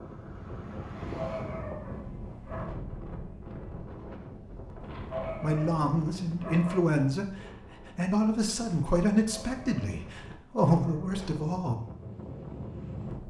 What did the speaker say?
My lungs and influenza, and all of a sudden, quite unexpectedly. Oh, the worst of all.